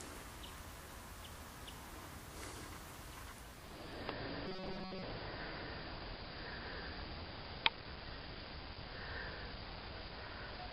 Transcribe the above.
(no speech)